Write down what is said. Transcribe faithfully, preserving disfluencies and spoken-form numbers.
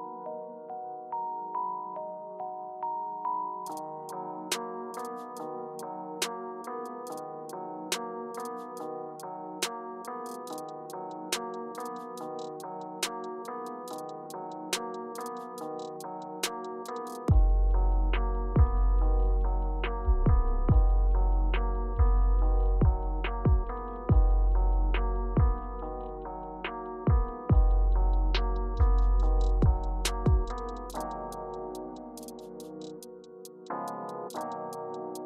(no speech)